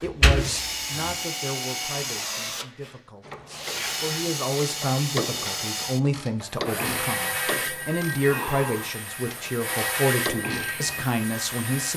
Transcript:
It was not that there were privations and difficulties, for he has always found difficulties only things to overcome, and endured privations with cheerful fortitude, as kindness when he